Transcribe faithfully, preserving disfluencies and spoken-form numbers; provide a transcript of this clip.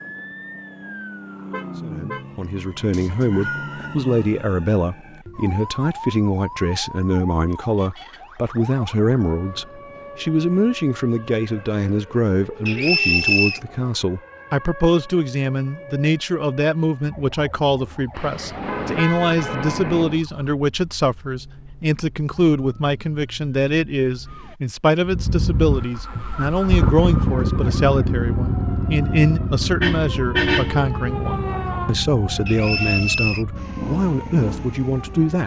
So, on his returning homeward was Lady Arabella, in her tight-fitting white dress and ermine collar, but without her emeralds. She was emerging from the gate of Diana's Grove and walking towards the castle. I propose to examine the nature of that movement which I call the Free Press, to analyze the disabilities under which it suffers, and to conclude with my conviction that it is, in spite of its disabilities, not only a growing force but a salutary one, and in a certain measure a conquering one. "My soul," said the old man, startled. "Why on earth would you want to do that?"